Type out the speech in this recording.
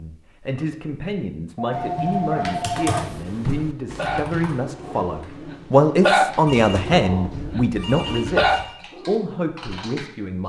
and his companions might at any moment hear him, and then discovery must follow. While if, on the other hand, we did not resist, all hope of rescuing